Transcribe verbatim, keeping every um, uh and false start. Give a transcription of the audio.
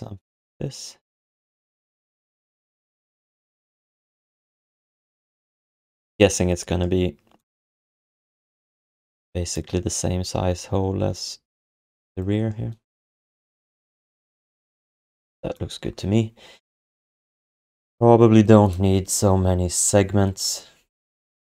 some this. Guessing it's gonna be basically the same size hole as the rear here. That looks good to me. Probably don't need so many segments.